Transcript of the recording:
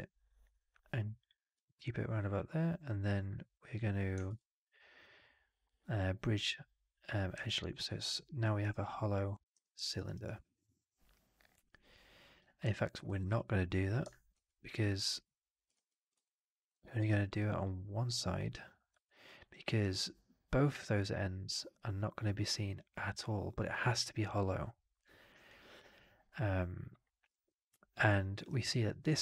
and keep it around about there, and then we're going to bridge edge loop. So now we have a hollow cylinder. In fact, we're not going to do that because we're only going to do it on one side, because both of those ends are not going to be seen at all, but it has to be hollow. And we see that this